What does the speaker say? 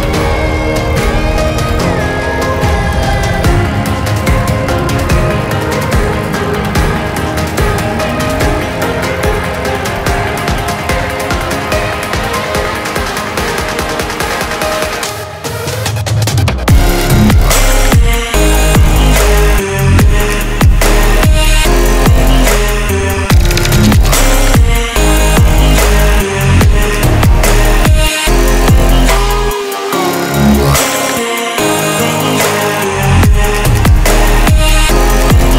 (no speech)